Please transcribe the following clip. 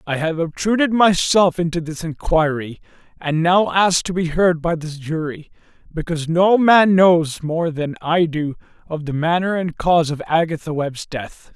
I have obtruded myself into this inquiry, and now ask to be heard by this jury, because no man knows more than I do of the manner and cause of Agatha Webb's death.